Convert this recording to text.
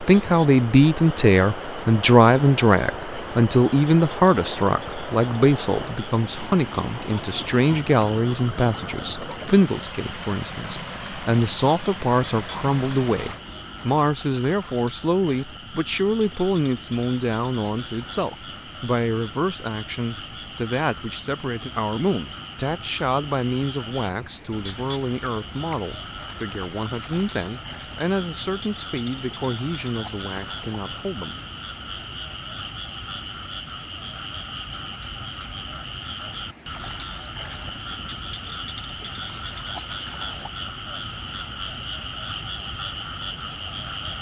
Think how they beat and tear, and drive and drag, until even the hardest rock, like basalt, becomes honeycombed into strange galleries and passages, Fingal's Cave, for instance, and the softer parts are crumbled away. Mars is therefore slowly but surely pulling its moon down onto itself, by a reverse action to that which separated our moon. That shot by means of wax to the whirling Earth model, figure 110, and at a certain speed the cohesion of the wax cannot hold them.